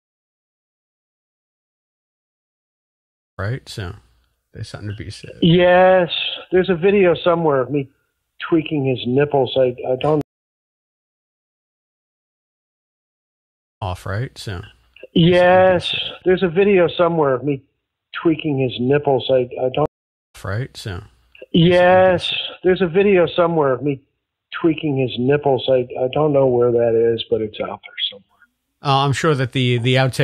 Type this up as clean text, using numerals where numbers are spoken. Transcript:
Right? So there's something to be said. Yes. There's a video somewhere of me tweaking his nipples. I don't. Off, right? So. Yes. There's a video somewhere of me tweaking his nipples. I don't. Right? So. Yes. There's a video somewhere of me tweaking his nipples. I don't know where that is, but it's out there somewhere. I'm sure that the outtake